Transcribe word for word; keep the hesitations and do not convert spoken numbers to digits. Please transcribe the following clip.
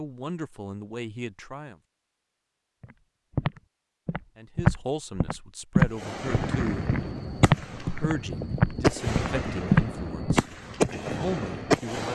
wonderful in the way he had triumphed. And his wholesomeness would spread over her too, a purging, disinfecting influence. If only he would let